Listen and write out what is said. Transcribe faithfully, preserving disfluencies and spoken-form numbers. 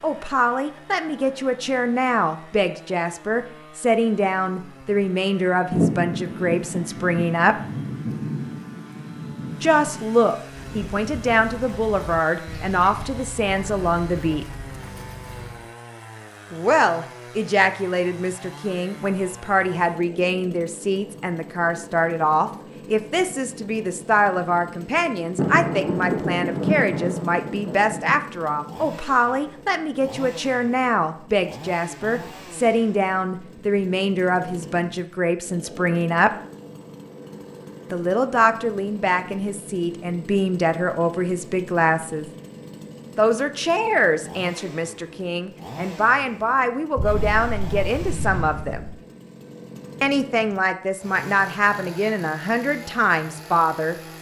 "Oh, Polly, let me get you a chair now," begged Jasper, setting down the remainder of his bunch of grapes and springing up. "Just look." He pointed down to the boulevard and off to the sands along the beach. "Well," ejaculated Mister King when his party had regained their seats and the car started off, "if this is to be the style of our companions, I think my plan of carriages might be best after all." "Oh, Polly, let me get you a chair now," begged Jasper, setting down the remainder of his bunch of grapes and springing up. The little doctor leaned back in his seat and beamed at her over his big glasses. "Those are chairs," answered Mister King, "and by and by we will go down and get into some of them." "Anything like this might not happen again in a hundred times, Father,"